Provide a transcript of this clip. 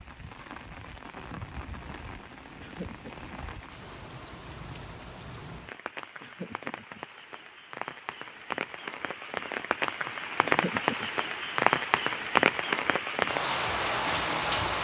(no speech)